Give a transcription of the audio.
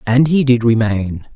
And he did remain.